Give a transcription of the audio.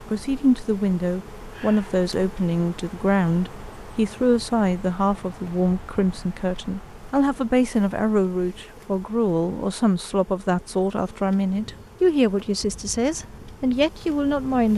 Proceeding to the window, one of those opening to the ground, he threw aside the half of the warm crimson curtain. "I'll have a basin of arrowroot, or gruel, or some slop of that sort after I'm in it." "You hear what your sister says, and yet you will not mind